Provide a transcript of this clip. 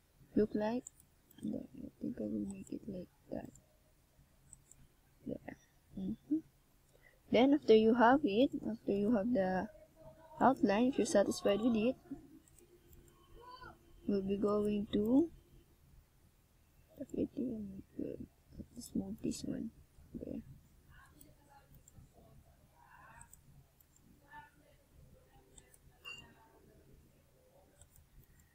look like. And then I think I will make it like that. There. Then after you have it, after you have the outline, if you're satisfied with it, we'll be going to let's move this one there.